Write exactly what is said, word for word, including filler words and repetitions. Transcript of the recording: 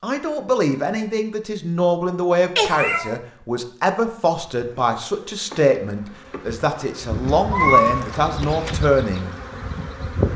I don't believe anything that is noble in the way of character was ever fostered by such a statement as that it's a long lane that has no turning.